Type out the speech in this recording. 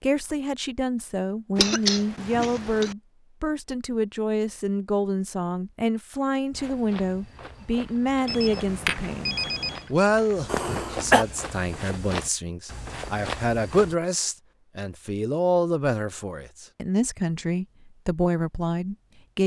Scarcely had she done so when the yellow bird burst into a joyous and golden song, and flying to the window, beat madly against the panes. "Well," she said, tying her bonnet strings, "I've had a good rest, and feel all the better for it." "In this country," the boy replied,